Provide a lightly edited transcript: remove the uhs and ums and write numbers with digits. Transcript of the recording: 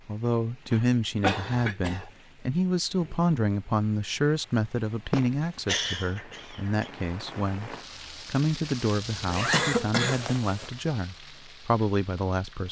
although to him she never had been, and he was still pondering upon the surest method of obtaining access to her in that case when, coming to the door of the house, he found it had been left ajar, probably by the last person